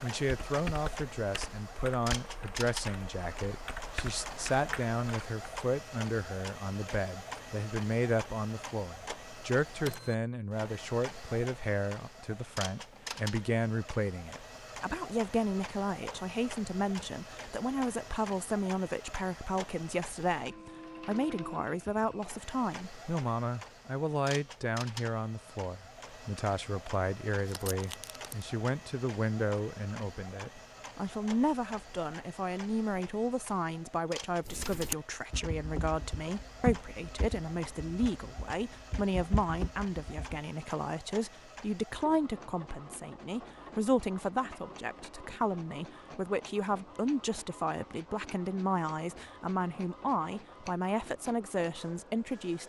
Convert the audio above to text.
When she had thrown off her dress and put on a dressing jacket, she sat down with her foot under her on the bed that had been made up on the floor, jerked her thin and rather short plait of hair to the front, and began replaiting it. About Yevgeny Nikolaevich, I hasten to mention that when I was at Pavel Semyonovich Perepalkin's yesterday, I made inquiries without loss of time. No, Mama, I will lie down here on the floor, Natasha replied irritably, and she went to the window and opened it. I shall never have done if I enumerate all the signs by which I have discovered your treachery in regard to me, appropriated in a most illegal way money of mine and of Yevgeny Nikolaevич's. You decline to compensate me, resorting for that object to calumny with which you have unjustifiably blackened in my eyes a man whom I, by my efforts and exertions, introduced